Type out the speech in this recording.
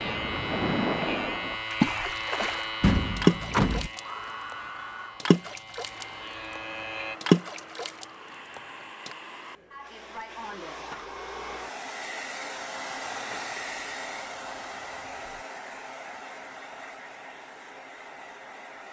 (no speech)